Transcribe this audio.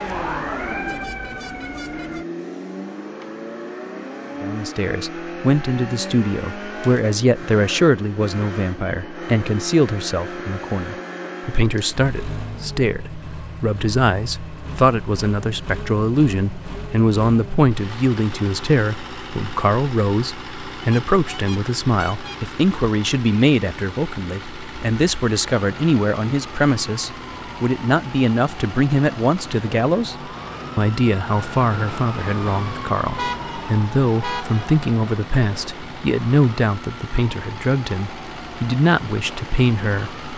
Down the stairs, went into the studio, where as yet there assuredly was no vampire, and concealed herself in a corner. The painter started, stared, rubbed his eyes, thought it was another spectral illusion, and was on the point of yielding to his terror, when Carl rose and approached him with a smile. If inquiry should be made after Wolkenlicht, and this were discovered anywhere on his premises, would it not be enough to bring him at once to the gallows? No idea how far her father had wronged Carl, and though, from thinking over the past, he had no doubt that the painter had drugged him, he did not wish to pain her